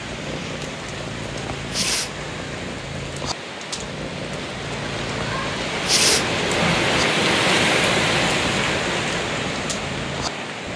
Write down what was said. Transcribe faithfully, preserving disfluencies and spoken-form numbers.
(no speech)